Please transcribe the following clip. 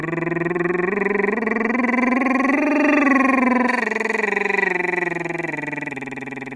(no speech)